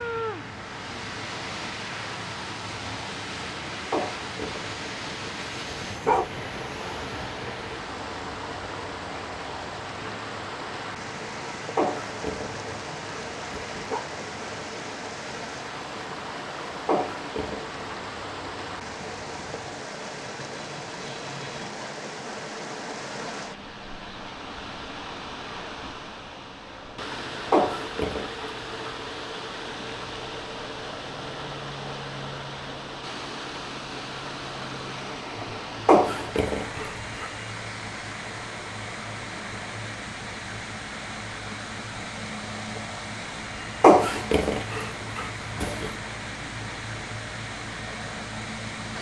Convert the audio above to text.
(no speech)